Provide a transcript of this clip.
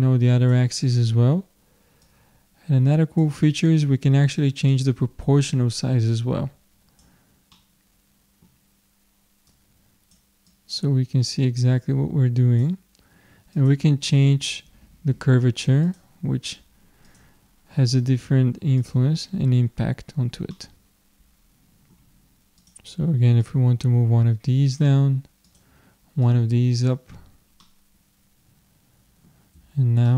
the other axes as well. And another cool feature is we can actually change the proportional size as well. So we can see exactly what we're doing. And we can change the curvature, which has a different influence and impact onto it. So again, if we want to move one of these down, one of these up, and now